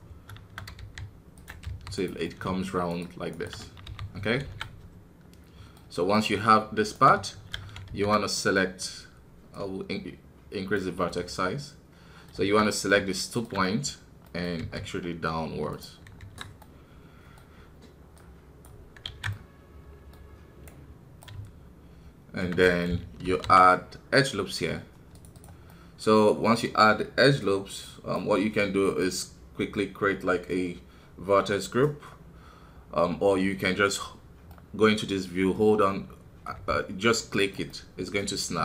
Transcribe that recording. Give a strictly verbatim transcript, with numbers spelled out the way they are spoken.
till it comes round like this. Okay, so once you have this part, you want to select, I'll in increase the vertex size, so you want to select this two point and extrude it downwards. And then you add edge loops here. So once you add the edge loops, um, what you can do is quickly create like a vertex group, um, or you can just go into this view, hold on, uh, just click it, it's going to snap.